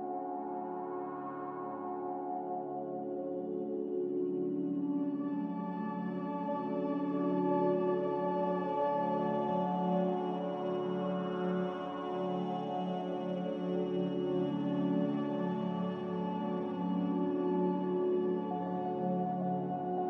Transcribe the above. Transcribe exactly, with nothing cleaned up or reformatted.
(no speech)